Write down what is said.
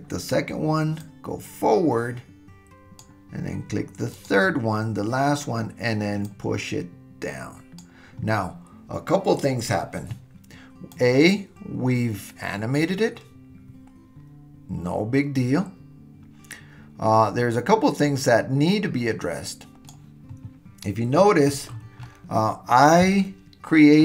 the second one, go forward, and then click the third one, the last one, and then push it down. Now, a couple things happen. A, we've animated it. No big deal. There's a couple things that need to be addressed. If you notice, I created